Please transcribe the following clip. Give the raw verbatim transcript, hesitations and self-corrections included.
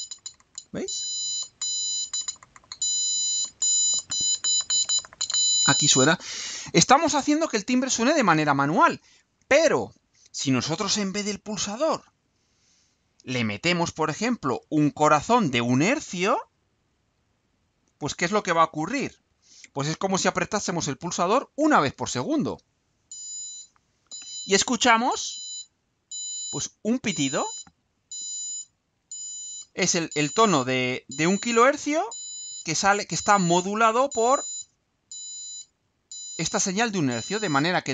¿Veis? Aquí suena. Estamos haciendo que el timbre suene de manera manual, pero si nosotros en vez del pulsador le metemos, por ejemplo, un corazón de un hercio, pues ¿qué es lo que va a ocurrir? Pues es como si apretásemos el pulsador una vez por segundo. Y escuchamos, pues, un pitido. Es el, el tono de, de un kilohercio que sale, que está modulado por esta señal de un hercio, de manera que